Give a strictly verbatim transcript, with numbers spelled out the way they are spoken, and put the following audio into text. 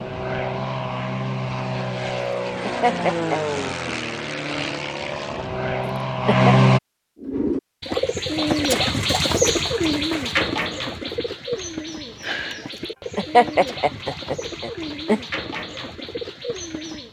(no speech)